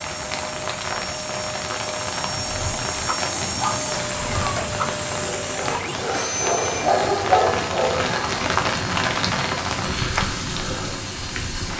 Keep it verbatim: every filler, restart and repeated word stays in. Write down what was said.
(no speech)